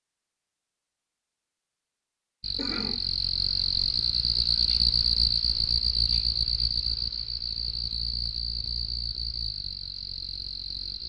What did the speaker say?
(no speech)